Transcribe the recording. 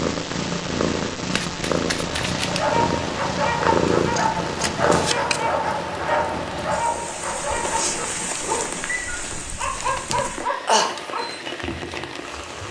(no speech)